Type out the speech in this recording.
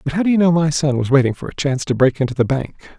But how do you know my son was waiting for a chance to break into the bank?